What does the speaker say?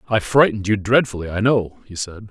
"I frightened you dreadfully, I know," he said.